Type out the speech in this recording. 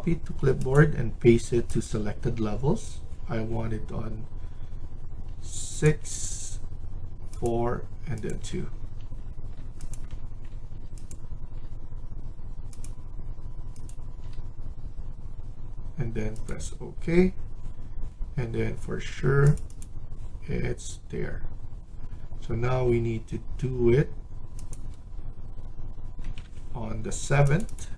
Copy to clipboard and paste it to selected levels. I want it on 6, 4, and then 2. And then press OK. And then for sure it's there. So now we need to do it on the 7th.